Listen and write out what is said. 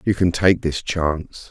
You can take this chance.